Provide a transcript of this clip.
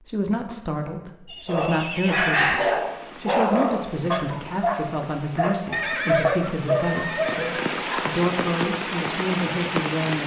She was not startled. She was not irritated. She showed no disposition to cast herself on his mercy and to seek his advice. The door closed, and the stranger hastened away